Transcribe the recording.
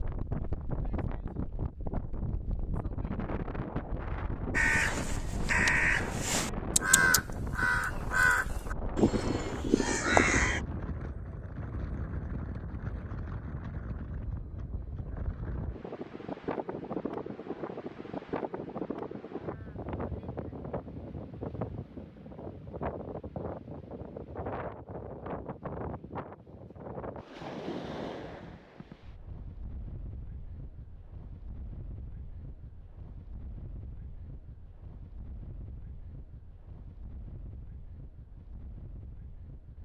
(no speech)